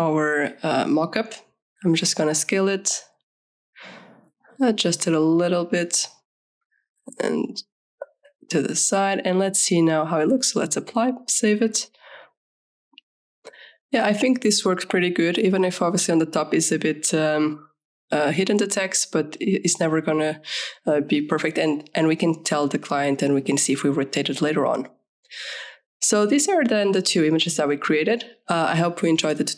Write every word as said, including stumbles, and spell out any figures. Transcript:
our uh, mockup. I'm just going to scale it, adjust it a little bit, and to the side. And let's see now how it looks. So let's apply, save it. Yeah, I think this works pretty good, even if obviously on the top is a bit um, uh, hidden the text, but it's never going to uh, be perfect. And, and we can tell the client and we can see if we rotate it later on. So these are then the two images that we created. Uh, I hope you enjoyed the tutorial.